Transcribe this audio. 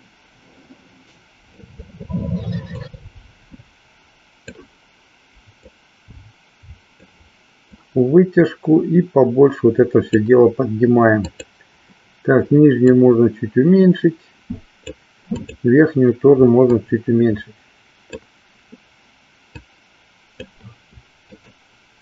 Вытяжку и побольше вот это все дело поднимаем. Так, нижнюю можно чуть уменьшить, верхнюю тоже можно чуть уменьшить.